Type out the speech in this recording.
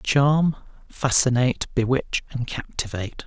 Charm, fascinate, bewitch and captivate.